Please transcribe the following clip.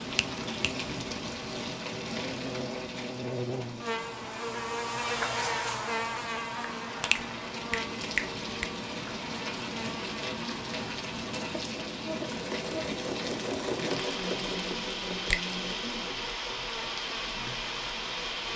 (no speech)